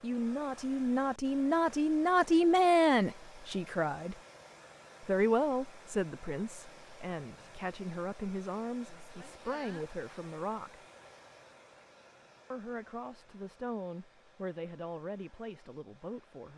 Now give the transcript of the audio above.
"You naughty, naughty, naughty, naughty man!" she cried. "Very well," said the prince, and catching her up in his arms, he sprang with her from the rock, bore her across to the stone, where they had already placed a little boat for her.